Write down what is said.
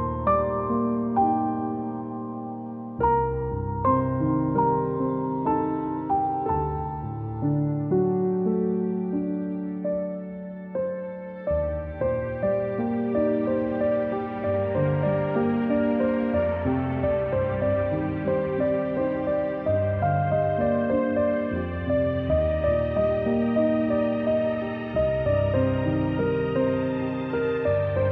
(no speech)